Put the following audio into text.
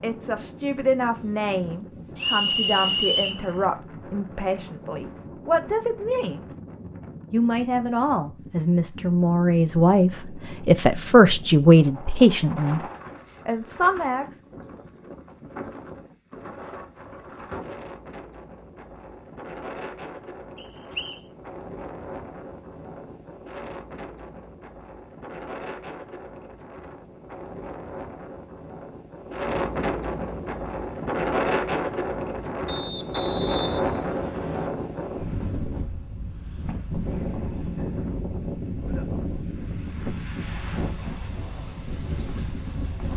It's a stupid enough name, Humpty Dumpty interrupted impatiently. What does it mean? You might have it all as Mr. Moray's wife, if at first you waited patiently. And some eggs.